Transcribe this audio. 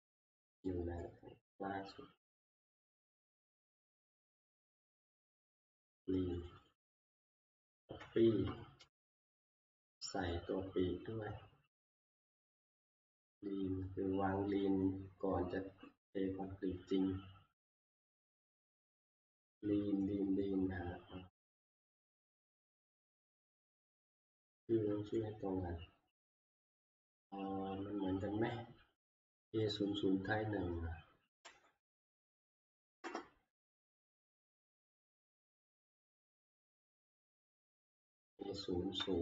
dừng lại phải flash copy ใส่ตัวปีกด้วยลีนคือวางลีนก่อนจะเทคอนกรีตจริงลีนนะครับชื่อให้ตรงกันมันเหมือนกันไหม A00 ไทย1A00